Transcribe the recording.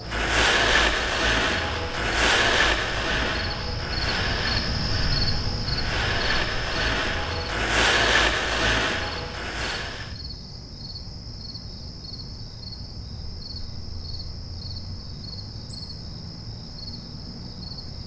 (no speech)